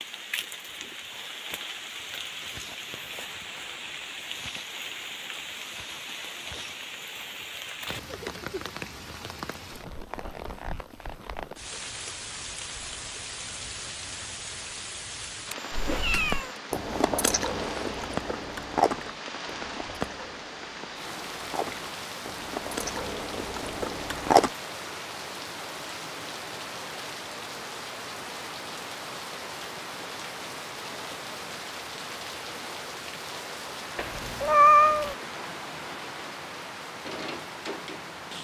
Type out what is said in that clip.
(no speech)